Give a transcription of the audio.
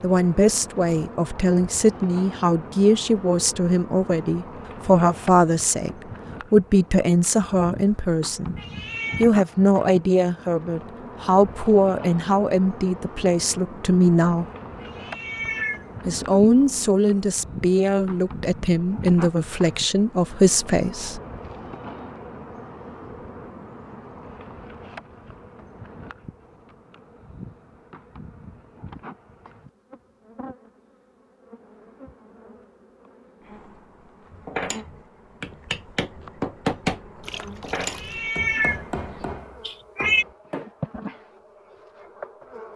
the one best way of telling Sydney how dear she was to him already, for her father's sake, would be to answer her in person. "You have no idea, Herbert, how poor and how empty the place looked to me now." His own sullen despair looked at him in the reflection of his face.